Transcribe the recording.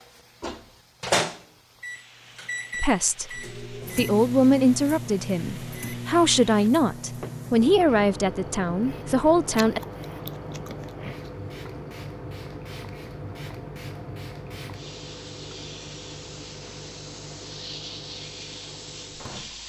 Pest! The old woman interrupted him. How should I not? When he arrived at the town, the whole town...